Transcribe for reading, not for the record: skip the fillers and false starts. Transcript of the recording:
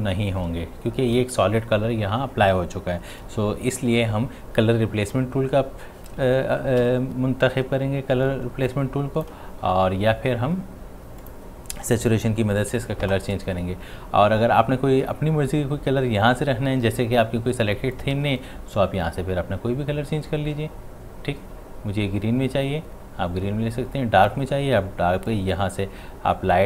नहीं होंगे, क्योंकि ये एक सॉलिड कलर यहाँ अप्लाई हो चुका है। सो इसलिए हम कलर रिप्लेसमेंट टूल का मुंतखब करेंगे, कलर रिप्लेसमेंट टूल को, और या फिर हम सैचुरेशन की मदद से इसका कलर चेंज करेंगे। और अगर आपने कोई अपनी मर्ज़ी का कोई कलर यहाँ से रखना है, जैसे कि आपकी कोई सेलेक्टेड थीम नहीं, सो आप यहाँ से फिर अपना कोई भी कलर चेंज कर लीजिए। ठीक, मुझे ग्रीन में चाहिए, आप ग्रीन में ले सकते हैं। डार्क में चाहिए, आप डार्क पे यहाँ से आप लाइट